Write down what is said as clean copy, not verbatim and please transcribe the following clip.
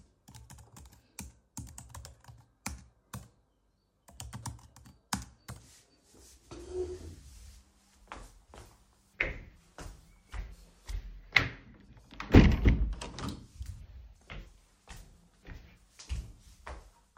(no speech)